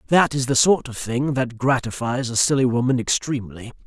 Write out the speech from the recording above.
That is the sort of thing that gratifies a silly woman extremely.